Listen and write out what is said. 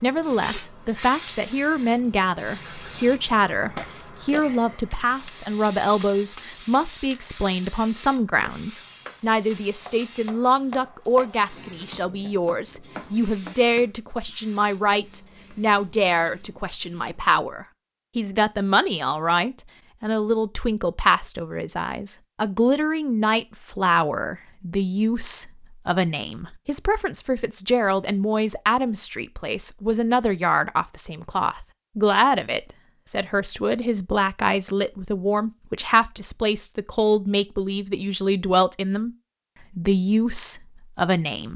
Nevertheless, the fact that here men gather, here chatter, here love to pass and rub elbows, must be explained upon some grounds. Neither the estates in Languedoc or Gascony shall be yours. You have dared to question my right, now dare to question my power." "He's got the money all right," and a little twinkle passed over his eyes. A glittering night flower, the use of a name. His preference for Fitzgerald and Moy's Adam Street place was another yard off the same cloth. "Glad of it," said Hurstwood, his black eyes lit with a warmth which half displaced the cold make-believe that usually dwelt in them. The use of a name.